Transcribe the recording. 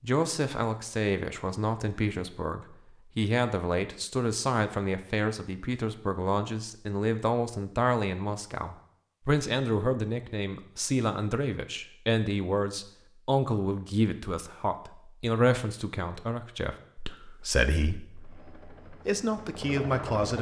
Joseph Alekseyevich was not in Petersburg. He had of late stood aside from the affairs of the Petersburg lodges and lived almost entirely in Moscow. Prince Andrew heard the nickname Sila Andreevich and the words, "Uncle will give it to us hot," in reference to Count Arakchev. Said he, "Is not the key of my closet